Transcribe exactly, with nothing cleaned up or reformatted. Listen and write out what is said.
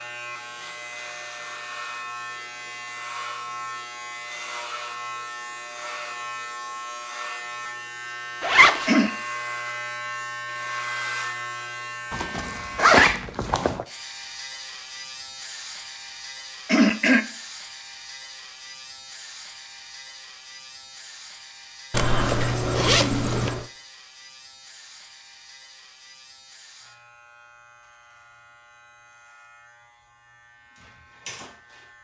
(no speech)